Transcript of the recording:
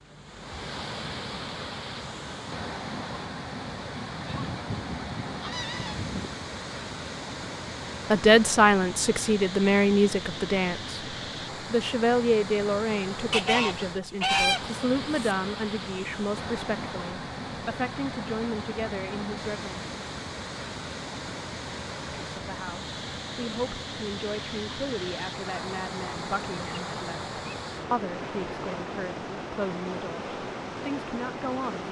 A dead silence succeeded the merry music of the dance. The Chevalier de Lorraine took advantage of this interval to salute Madame and de Guiche most respectfully, affecting to join them together in his reverence. Of the house, we hoped to enjoy tranquility after that madman Buckingham had left. Father, he exclaimed hurriedly, closing the door, things cannot go on